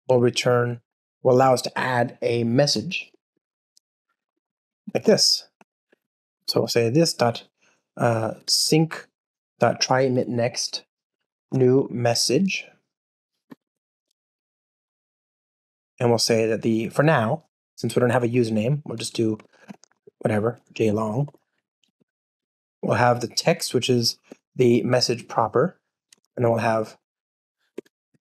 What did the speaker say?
will allow us to add a message like this. So we'll say this dot sync dot try emit next new message, and we'll say that for now, since we don't have a username, we'll just do whatever, JLong. We'll have the text, which is the message proper, and then we'll have